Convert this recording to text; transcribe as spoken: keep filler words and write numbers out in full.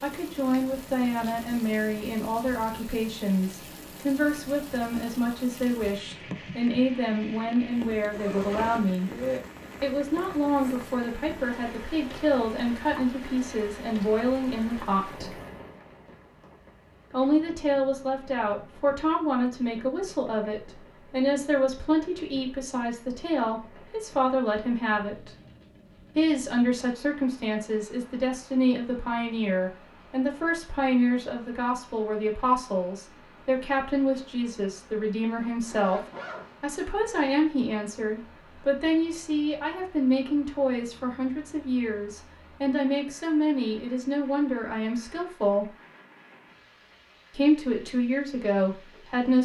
I could join with Diana and Mary in all their occupations, converse with them as much as they wished, and aid them when and where they would allow me. It was not long before the piper had the pig killed and cut into pieces and boiling in the pot. Only the tail was left out, for Tom wanted to make a whistle of it, and as there was plenty to eat besides the tail, his father let him have it. His, under such circumstances, is the destiny of the pioneer, and the first pioneers of the gospel were the apostles. Their captain was Jesus, the Redeemer himself. I suppose I am, he answered, but then you see I have been making toys for hundreds of years, and I make so many it is no wonder I am skillful. Came to it two years ago, had no